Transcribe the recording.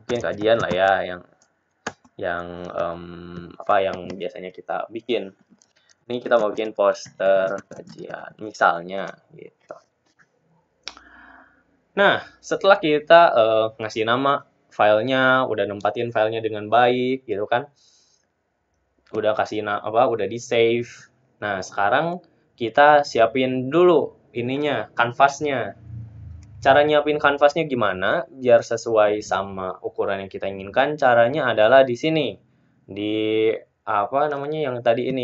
kajian lah ya yang biasanya kita bikin. Ini kita mau bikin poster kajian misalnya gitu. Nah, setelah kita ngasih nama filenya, udah nempatin filenya dengan baik gitu kan, udah kasih udah di save. Nah, sekarang kita siapin dulu ininya, kanvasnya. Cara nyiapin kanvasnya gimana biar sesuai sama ukuran yang kita inginkan? Caranya adalah di sini, di yang tadi ini.